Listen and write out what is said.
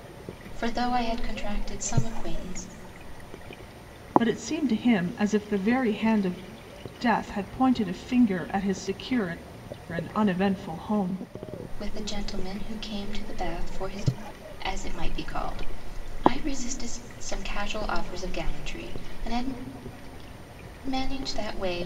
for though I had contracted some acquaintance. But it seemed to him as if the very hand of death had pointed a finger at his secure and uneventful home. With the gentleman who came to the bath for his, as it might be called, I resisted some casual offers of gallantry, and had managed that way